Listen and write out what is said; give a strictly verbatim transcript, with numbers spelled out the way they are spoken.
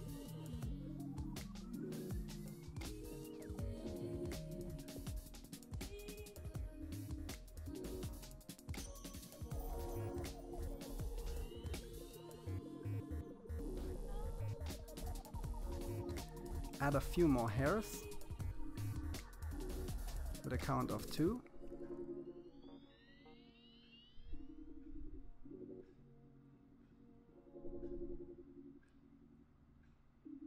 Add a few more hairs with a count of two.